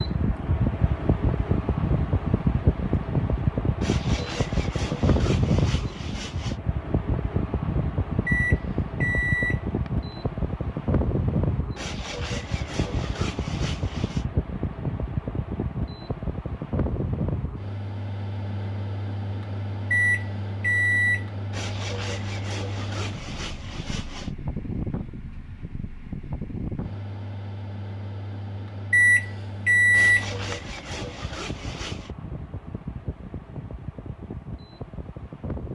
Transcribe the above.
(no speech)